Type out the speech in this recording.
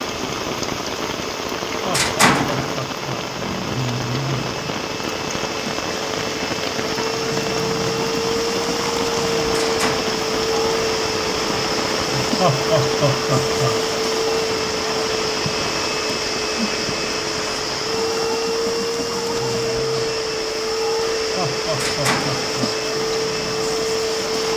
(no speech)